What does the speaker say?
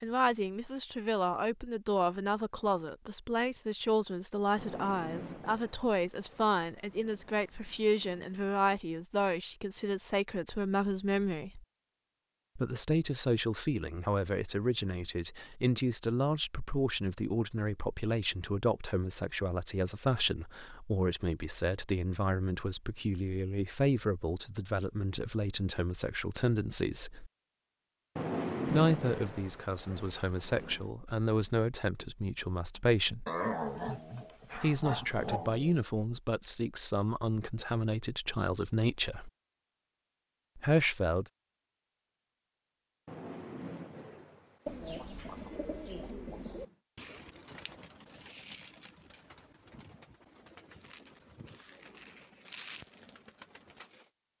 and rising, Mrs. Travilla opened the door of another closet, displaying to the children's delighted eyes other toys as fine and in as great profusion and variety as those she considered sacred to her mother's memory. But the state of social feeling, however it originated, induced a large proportion of the ordinary population to adopt homosexuality as a fashion, or it may be said the environment was peculiarly favourable to the development of latent homosexual tendencies. Neither of these cousins was homosexual, and there was no attempt at mutual masturbation. He is not attracted by uniforms, but seeks some uncontaminated child of nature. Hirschfeld